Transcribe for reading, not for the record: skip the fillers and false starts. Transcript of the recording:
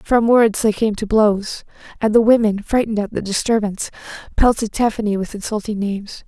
From words they came to blows, and the women, frightened at the disturbance, pelted Tephany with insulting names.